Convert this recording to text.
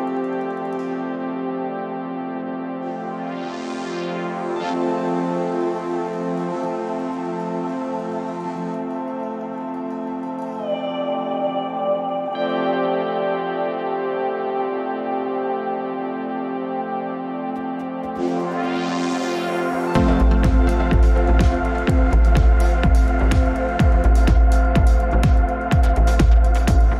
(no speech)